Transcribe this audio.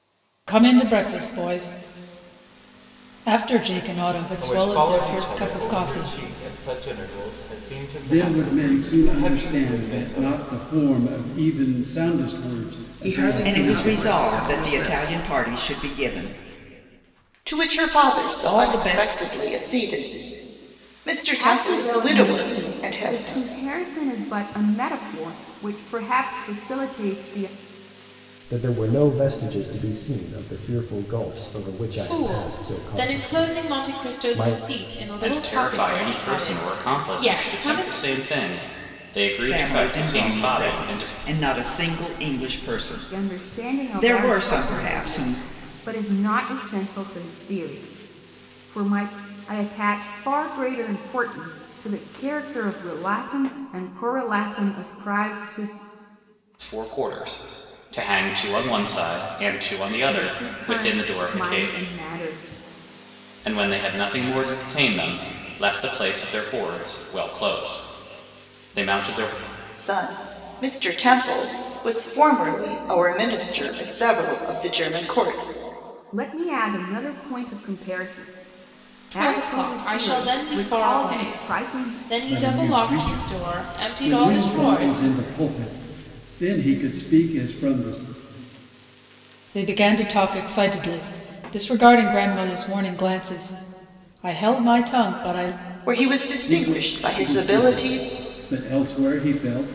Come in to breakfast, boys. After Jake and Otto had swallowed their first cup of coffee, then would men soon understand that not the form of even soundest words. And it was resolved that the Italian party should be given. To which her father so unexpectedly acceded. Mr. Temple is a widower and has no. Comparison is but a metaphor, which perhaps facilitates the. That there were no vestiges to be seen of the fearful gulfs over which I had passed so confidently. Then enclosing Monte Cristo's receipt in a little terrify any person or accomplice. Yes, attempt the same thing. They agreed to cut Cassine's body and not a single English person. There were some, perhaps, whom. But is not essential to his theory. For I attach far greater importance to the character of relatum and correlatum ascribed to 4 quarters. To hang 2 on one side and 2 on the other within the door of the cave. And when they had nothing more to detain them, left the place of their hoards well closed. They mounted their son, Mr. Temple, was formerly our minister at several of the German courts. Let me add another point of comparison. 12 o'clock, I shall then be far away. Then he double-locked his door, emptied all his drawers. Then he could speak as from the. They began to talk excitedly, disregarding grandmother's warning glances. I held my tongue, but where he was distinguished by his abilities. But elsewhere he felt